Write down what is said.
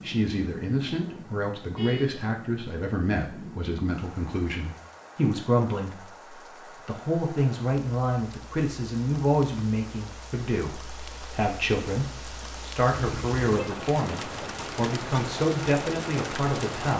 She is either innocent or else the greatest actress I've ever met, was his mental conclusion. He was grumbling. The whole thing's right in line with the criticism you've always been making. Could do. Have children, start her career of reforming, or become so definitely a part of the town